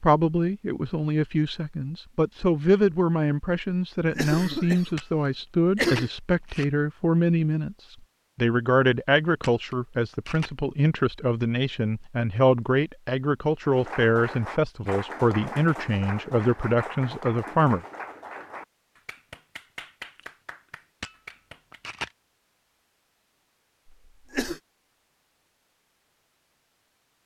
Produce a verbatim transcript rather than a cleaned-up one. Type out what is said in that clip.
Probably it was only a few seconds, but so vivid were my impressions that it now seems as though I stood as a spectator for many minutes. They regarded agriculture as the principal interest of the nation and held great agricultural fairs and festivals for the interchange of their productions of the farmer.